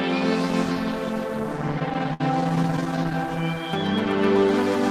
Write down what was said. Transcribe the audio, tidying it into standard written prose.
(no speech)